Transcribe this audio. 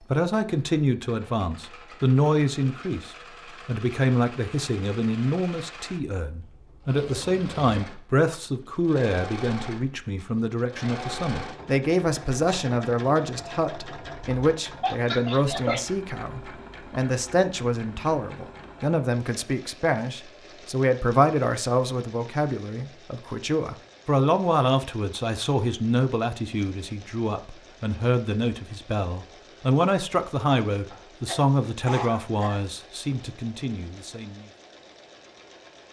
But as I continued to advance, the noise increased and became like the hissing of an enormous tea urn, and at the same time breaths of cool air began to reach me from the direction of the summit. They gave us possession of their largest hut, in which they had been roasting a sea cow, and the stench was intolerable. None of them could speak Spanish, so we had provided ourselves with the vocabulary of Quichua. For a long while afterwards I saw his noble attitude as he drew up and heard the note of his bell, and when I struck the high road, the song of the telegraph wires seemed to continue the same.